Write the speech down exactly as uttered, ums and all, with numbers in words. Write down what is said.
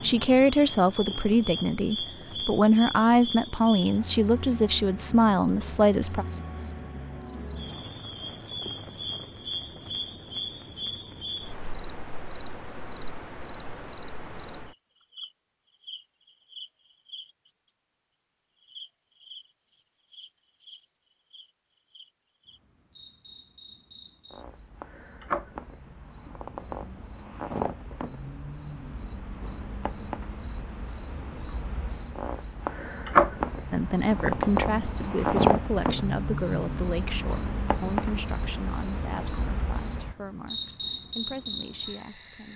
She carried herself with a pretty dignity, but when her eyes met Pauline's, she looked as if she would smile in the slightest pro- than ever contrasted with his recollection of the girl at the lake shore, following construction on his absent replies to her remarks, and presently she asked him